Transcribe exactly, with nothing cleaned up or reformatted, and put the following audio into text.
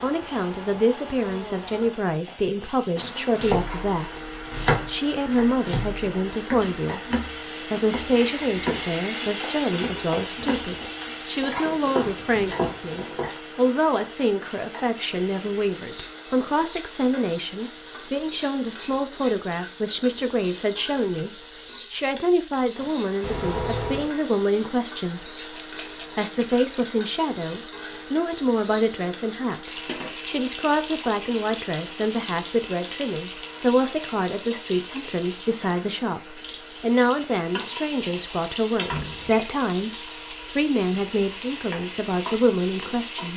on account of the disappearance of Jenny Bryce being published shortly after that. She and her mother had driven to Thornville, but the station agent there was surly as well as stupid. She was no longer frank with me, although I think her affection never wavered. On cross-examination, being shown the small photograph which Mister Graves had shown me, she identified the woman in the booth as being the woman in question. As the face was in shadow, knew it more by the dress and hat. She described the black and white dress and the hat with red trimming. There was a card at the street entrance beside the shop, and now and then strangers brought her work. At that time, three men had made inquiries about the woman in question.